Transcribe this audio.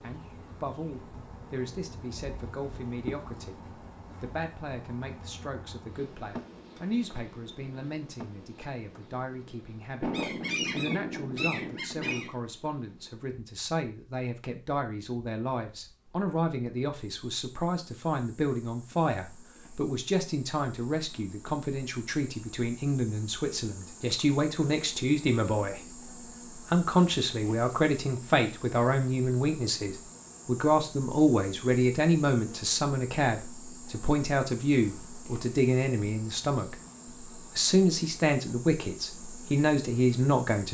And, above all, there is this to be said for golfing mediocrity: if the bad player can make the strokes of the good player. A newspaper has been lamenting the decay of the diary-keeping habit, with the natural result that several correspondents have written to say that they have kept diaries all their lives. On arriving at the office, was surprised to find the building on fire, but was just in time to rescue the confidential treaty between England and Switzerland. Just you wait till next Tuesday, my boy. Unconsciously we are crediting fate with our own human weaknesses. We grasp them always, ready at any moment to summon a cab, to point out a view, or to dig an enemy in the stomach. As soon as he stands at the wickets, he knows that he is not going to